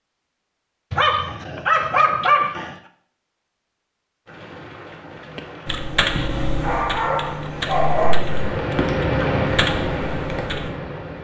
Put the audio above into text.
(no speech)